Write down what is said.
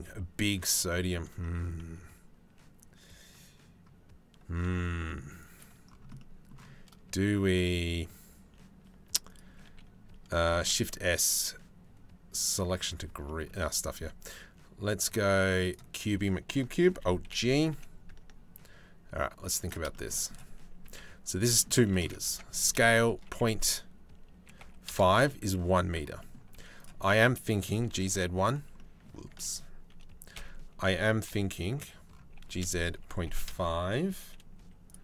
A big sodium. Do we... Shift S. Selection to grid. Stuff, yeah. Let's go cubing McCube. Alt G. Alright, let's think about this. So this is 2 meters. Scale 0.5 is 1 meter. I am thinking GZ1. Whoops. I am thinking GZ 0.5